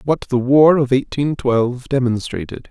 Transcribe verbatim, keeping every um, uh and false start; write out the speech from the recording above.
what the War of eighteen twelve demonstrated.